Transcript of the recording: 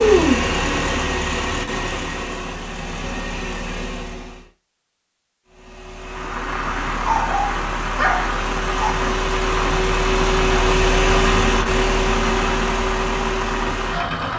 (no speech)